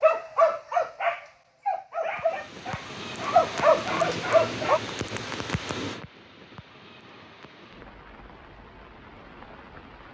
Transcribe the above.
(no speech)